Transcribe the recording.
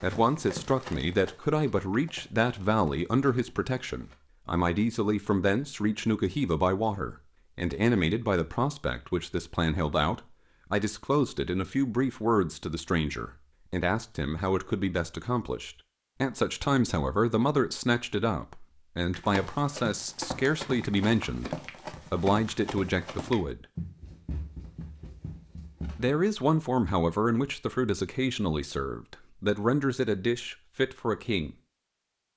At once it struck me that could I but reach that valley under his protection, I might easily from thence reach Nukuhiva by water, and animated by the prospect which this plan held out, I disclosed it in a few brief words to the stranger, and asked him how it could be best accomplished. At such times, however, the mother snatched it up, and by a process scarcely to be mentioned, obliged it to eject the fluid. There is one form, however, in which the fruit is occasionally served, that renders it a dish fit for a king.